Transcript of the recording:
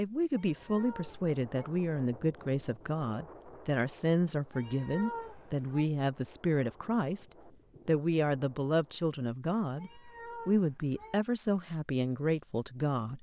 If we could be fully persuaded that we are in the good grace of God, that our sins are forgiven, that we have the Spirit of Christ, that we are the beloved children of God, we would be ever so happy and grateful to God